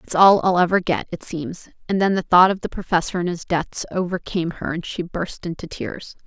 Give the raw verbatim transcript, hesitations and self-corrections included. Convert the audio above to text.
It's all I'll ever get, it seems. And then the thought of the professor and his debts overcame her, and she burst into tears.